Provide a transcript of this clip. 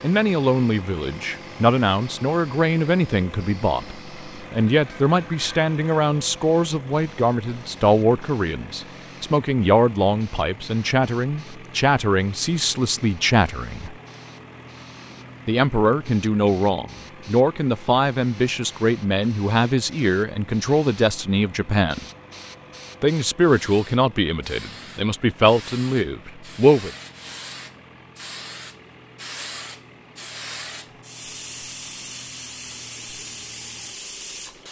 In many a lonely village, not an ounce nor a grain of anything could be bought, and yet there might be standing around scores of white-garmented, stalwart Koreans, smoking yard-long pipes and chattering, ceaselessly chattering. The Emperor can do no wrong, nor can the 5 ambitious great men who have his ear and control the destiny of Japan. Things spiritual cannot be imitated. They must be felt and lived, woven.